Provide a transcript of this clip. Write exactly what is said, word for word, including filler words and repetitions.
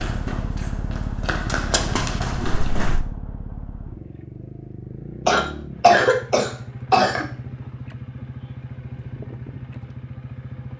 (no speech)